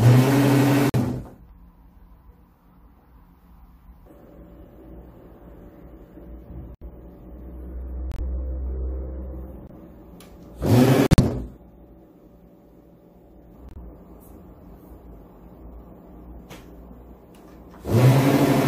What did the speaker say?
(no speech)